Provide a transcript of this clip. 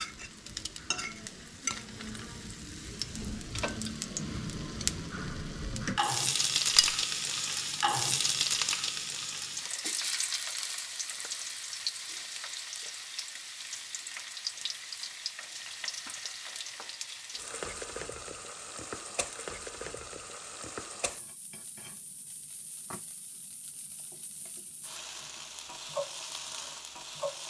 (no speech)